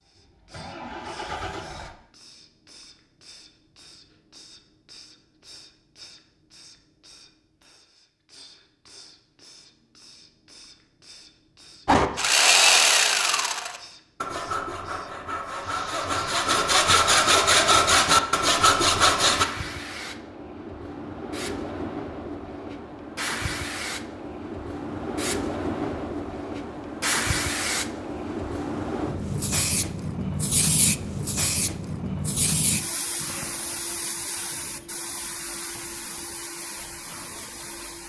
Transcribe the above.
(no speech)